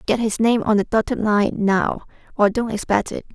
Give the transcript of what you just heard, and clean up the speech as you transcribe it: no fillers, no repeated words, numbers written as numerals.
Get his name on the dotted line now, or don't expect it.